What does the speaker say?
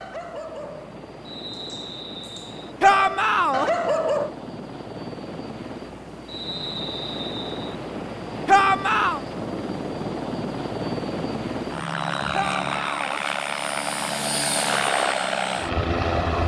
Come on! Come on!